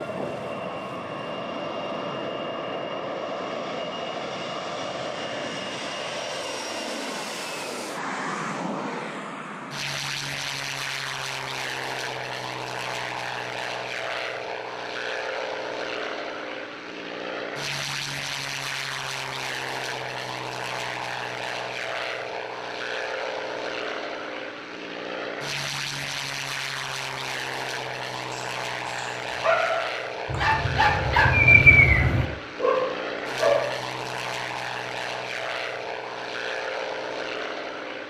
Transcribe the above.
(no speech)